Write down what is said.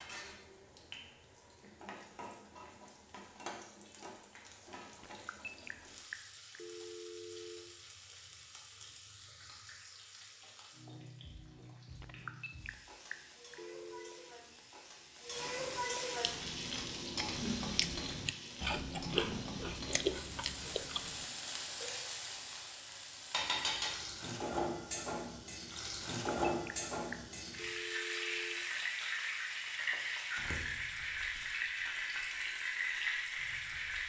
(no speech)